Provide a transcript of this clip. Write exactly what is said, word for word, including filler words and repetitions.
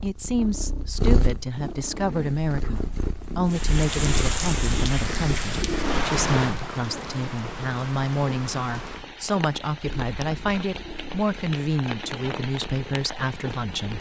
It seems stupid to have discovered America, only to make it into a copy of another country. She smiled across the table. How my mornings are so much occupied that I find it more convenient to read the newspapers after luncheon.